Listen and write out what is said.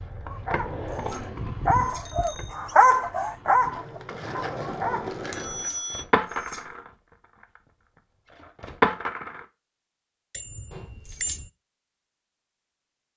(no speech)